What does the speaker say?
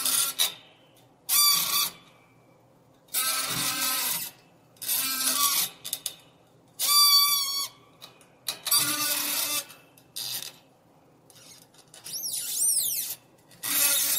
(no speech)